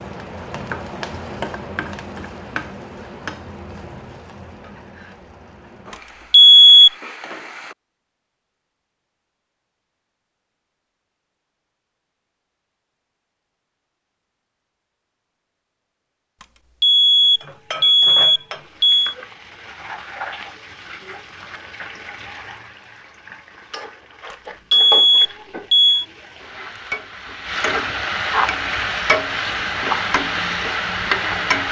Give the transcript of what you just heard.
(no speech)